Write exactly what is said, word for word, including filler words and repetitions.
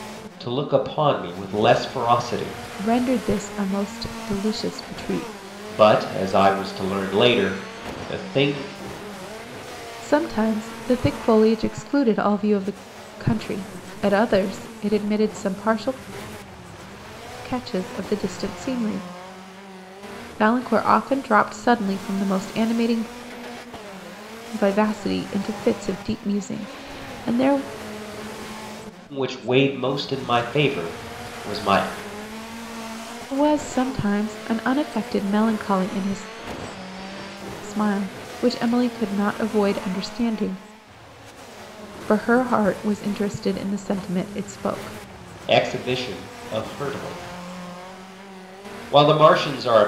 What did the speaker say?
to look upon me with less ferocity, rendered this a most delicious retreat. But, as I was to learn later, the thing... Sometimes the thick foliage excluded all view of the country. At others, it admitted some partial catches of the distant scenery. Valancourt often dropped suddenly from the most animating vivacity into fits of deep musing, and there which weighed most in my favor was my was sometimes an unaffected melancholy in his smile, which Emily could not avoid understanding, for her heart was interested in the sentiment it spoke. Exhibition of Hurtling. While the Martians are